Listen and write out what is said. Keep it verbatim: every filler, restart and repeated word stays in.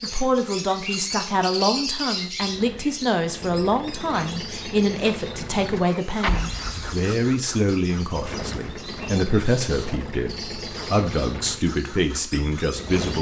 The poor little donkey stuck out a long tongue and licked his nose for a long time in an effort to take away the pain. Very slowly and cautiously, and the Professor peeped in, Uggug's stupid face being just visible